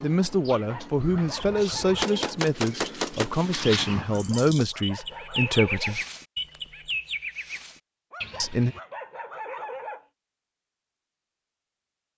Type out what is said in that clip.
than Mr. Waller, for whom his fellow socialists' methods of conversation held no mysteries interpreted.